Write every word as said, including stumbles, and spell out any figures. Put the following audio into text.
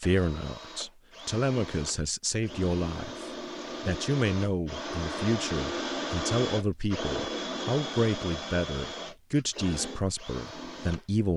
Fear not, Telemachus has saved your life, that you may know in the future and tell other people how greatly better good deeds prosper than evil